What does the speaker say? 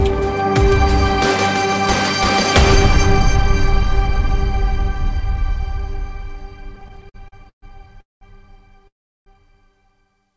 (no speech)